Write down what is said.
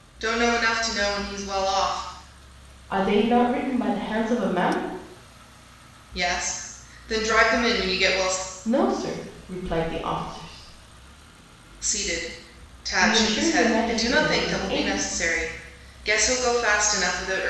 Don't know enough to know when he's well off. Are they not written by the hands of a man? Yes. Then drive them in when you get well. No, sir, replied the officers. Seated, Tad shook his head. I do not think that will be necessary. Guess he'll go fast enough without